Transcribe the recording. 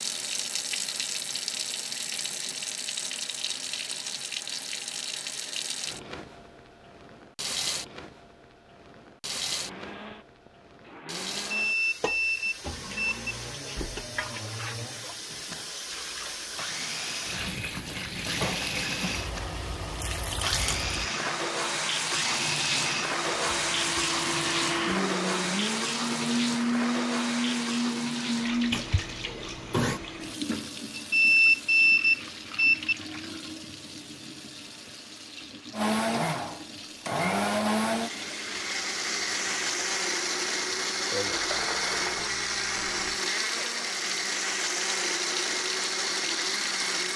(no speech)